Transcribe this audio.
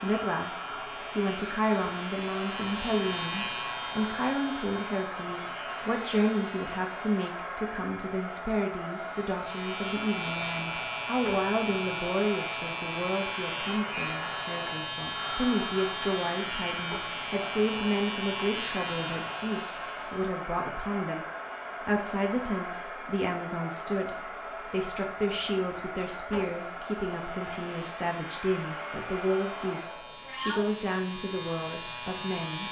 And at last he went to Chiron on the mountain Pelion, and Chiron told Heracles what journey he would have to make to come to the Hesperides, the daughters of the Evening Land. How wild and laborious was the world he had come from, Heracles thought. Prometheus, the wise Titan, had saved men from a great trouble that Zeus would have brought upon them. Outside the tent, the Amazons stood. They struck their shields with their spears, keeping up a continuous savage din that the will of Zeus should goes down into the world of men